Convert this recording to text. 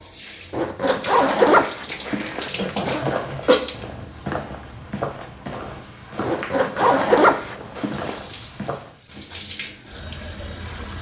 (no speech)